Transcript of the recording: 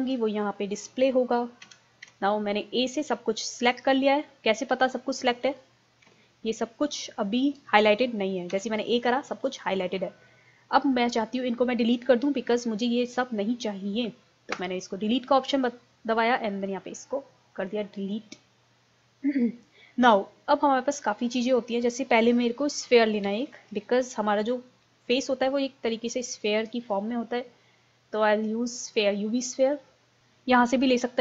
वो यहाँ पे डिस्प्ले होगा। नाउ मैंने ए से सब कुछ सिलेक्ट कर लिया है। कैसे पता सब कुछ सिलेक्ट है? ये सब कुछ अभी हाईलाइटेड नहीं है, जैसे मैंने ए करा सब कुछ हाईलाइटेड है। अब मैं चाहती हूँ इनको मैं डिलीट कर दूँ बिकॉज मुझे ये सब नहीं चाहिए, तो मैंने इसको डिलीट का ऑप्शन दबाया एंड देन यहाँ पे इसको कर दिया डिलीट। नाउ अब हमारे पास काफ़ी चीज़ें होती हैं, जैसे पहले मेरे को स्फेयर लेना है एक, बिकॉज हमारा जो फेस होता है वो एक तरीके से स्फेयर की फॉर्म में होता है, तो I will use sphere, UV sphere. यहाँ से भी ले सकते